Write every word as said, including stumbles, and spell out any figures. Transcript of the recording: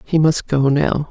He must go now.